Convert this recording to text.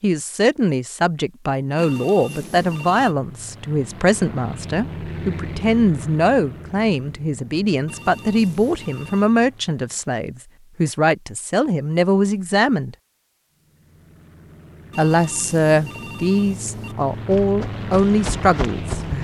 He is certainly subject by no law but that of violence to his present master, who pretends no claim to his obedience but that he bought him from a merchant of slaves, whose right to sell him never was examined. Alas, sir, these are all only struggles